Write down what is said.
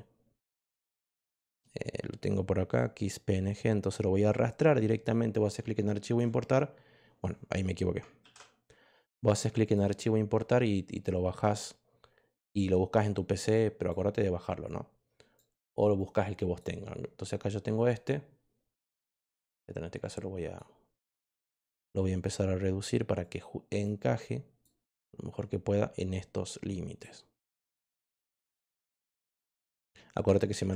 Lo tengo por acá, KISS.png, entonces lo voy a arrastrar directamente, voy a hacer clic en archivo importar. Bueno, ahí me equivoqué. Vos haces clic en archivo importar y te lo bajás y lo buscas en tu PC, pero acuérdate de bajarlo, ¿no? O lo buscas el que vos tengas. Entonces acá yo tengo este. En este caso lo voy a empezar a reducir para que encaje lo mejor que pueda en estos límites. Acuérdate que se